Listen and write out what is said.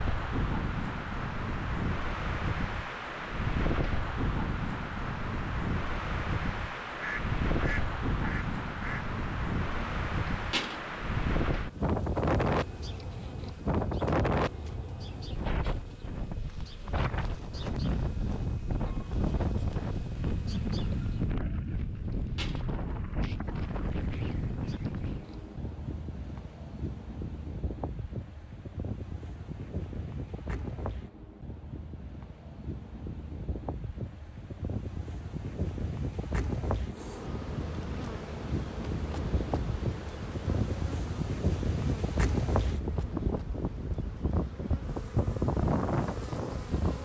(no speech)